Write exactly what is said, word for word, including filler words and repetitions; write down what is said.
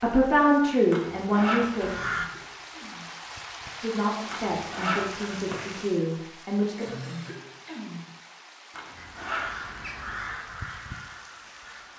A profound truth, and one useful did not set in fifteen sixty-two, and which the